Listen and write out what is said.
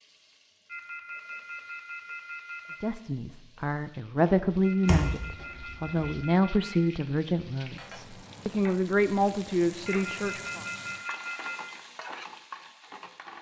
Our destinies are irrevocably united, although we now pursue divergent roads. Speaking of the great multitude of city church clocks.